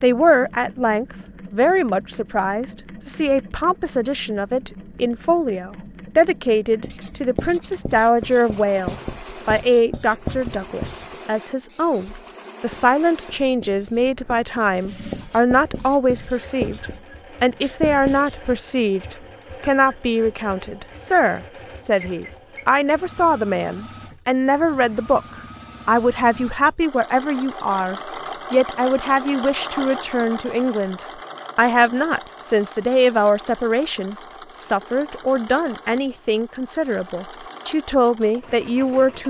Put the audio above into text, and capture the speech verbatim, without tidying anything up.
They were, at length, very much surprised to see a pompous edition of it in folio, dedicated to the Princess Dowager of Wales, by a Doctor Douglas, as his own. The silent changes made by time are not always perceived, and if they are not perceived, cannot be recounted. "Sir," said he, "I never saw the man, and never read the book. I would have you happy wherever you are, yet I would have you wish to return to England. I have not, since the day of our separation, suffered or done anything considerable. You told me that you were to